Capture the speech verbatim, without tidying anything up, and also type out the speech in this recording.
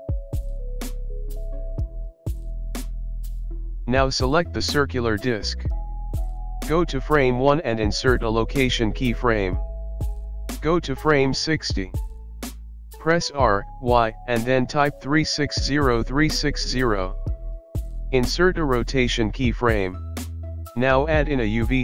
Now select the circular disc. Go to frame one and insert a location keyframe. Go to frame sixty. Press R, Y, and then type three six zero three six zero. Insert a rotation keyframe. Now add in a U V